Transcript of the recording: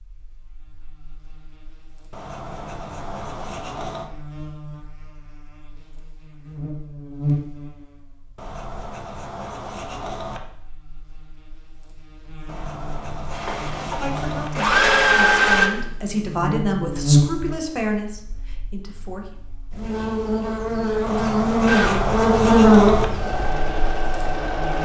As he divided them with scrupulous fairness into 4 heaps.